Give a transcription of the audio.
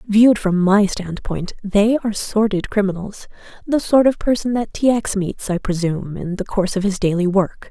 Viewed from my standpoint, they are sordid criminals, the sort of person that TX meets, I presume, in the course of his daily work.